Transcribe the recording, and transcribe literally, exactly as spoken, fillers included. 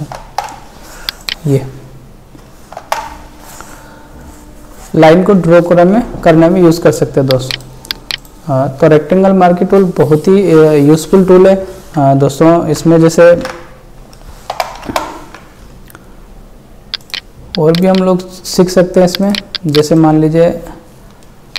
ये लाइन को ड्रॉ करने में करने में यूज़ कर सकते हैं दोस्तों। आ, तो रेक्टेंगल मार्किंग टूल बहुत ही यूज़फुल टूल है आ, दोस्तों। इसमें जैसे और भी हम लोग सीख सकते हैं इसमें, जैसे मान लीजिए